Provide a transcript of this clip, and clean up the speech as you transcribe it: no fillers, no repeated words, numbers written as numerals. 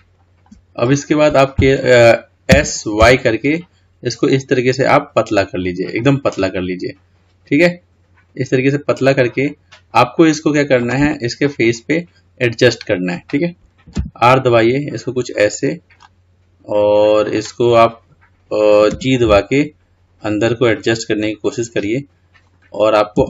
अब इसके बाद आपके SY करके इसको इस तरीके से आप पतला कर लीजिए, एकदम पतला कर लीजिए। ठीक है, इस तरीके से पतला करके आपको इसको क्या करना है, इसके फेस पे एडजस्ट करना है। ठीक है, R दबाइए, इसको कुछ ऐसे, और इसको आप G दबा के अंदर को एडजस्ट करने की कोशिश करिए, और आपको